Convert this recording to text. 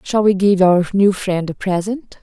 Shall we give our new friend a present?